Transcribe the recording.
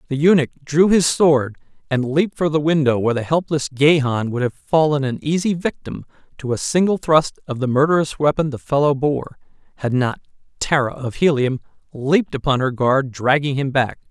The eunuch drew his sword and leaped for the window where the helpless Gahan would have fallen an easy victim to a single thrust of the murderous weapon the fellow bore, had not Tara of Helium leaped upon her guard, dragging him back.